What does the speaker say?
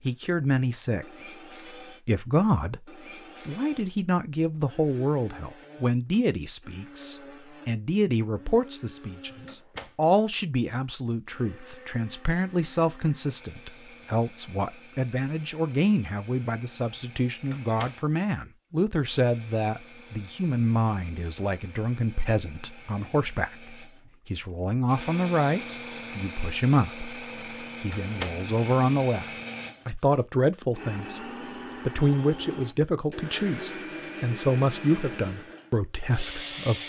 He cured many sick. If God, why did he not give the whole world health? When deity speaks, and deity reports the speeches, all should be absolute truth, transparently self-consistent. Else what advantage or gain have we by the substitution of God for man? Luther said that the human mind is like a drunken peasant on horseback. He's rolling off on the right, you push him up. He then rolls over on the left. I thought of dreadful things, between which it was difficult to choose, and so must you have done. Grotesques of